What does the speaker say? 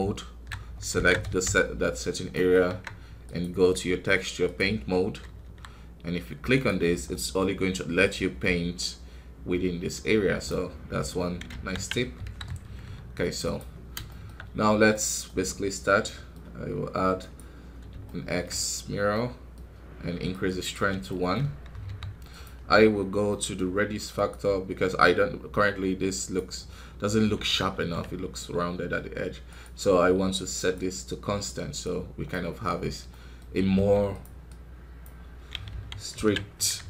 mode, select that setting area and go to your texture paint mode. And if you click on this, it's only going to let you paint within this area. So that's one nice tip. Okay, so now let's basically start. I will add an X mirror and increase the strength to 1. I will go to the radius factor because I don't currently this doesn't look sharp enough. It looks rounded at the edge, so I want to set this to constant, so we kind of have a more strict